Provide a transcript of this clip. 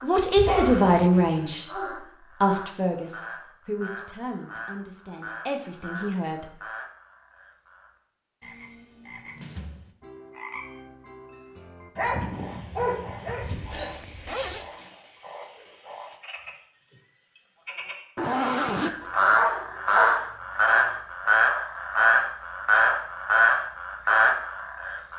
"What is the Dividing Range?" asked Fergus, who was determined to understand everything he heard.